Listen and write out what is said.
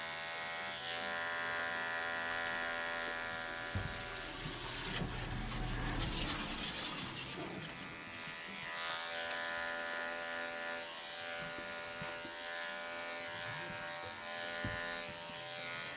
(no speech)